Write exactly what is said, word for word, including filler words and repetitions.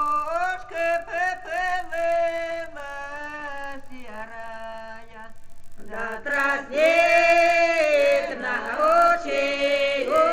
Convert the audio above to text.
(no speech)